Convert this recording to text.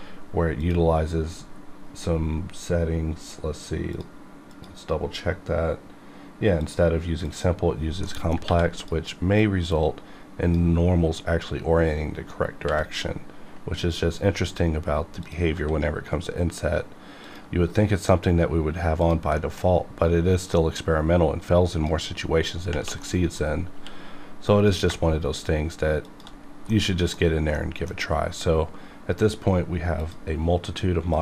where it utilizes some settings. Let's see, let's double check that. Yeah, instead of using simple, it uses complex, which may result in normals actually orienting the correct direction, which is just interesting about the behavior whenever it comes to inset. You would think it's something that we would have on by default, but it is still experimental and fails in more situations than it succeeds in. So it is just one of those things that you should just get in there and give a try. So at this point we have a multitude of